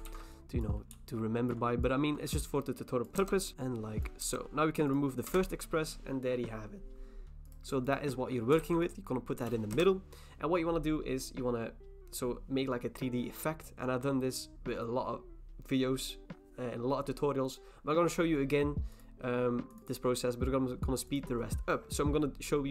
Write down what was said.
to remember by, but I mean, it's just for the tutorial purpose, and like so. Now we can remove the first express, and there you have it. So that is what you're working with. You're gonna put that in the middle, and what you want to do is you want to make like a 3D effect, and I've done this with a lot of videos and a lot of tutorials. I'm going to show you again this process, but I'm going to speed the rest up. So I'm going to show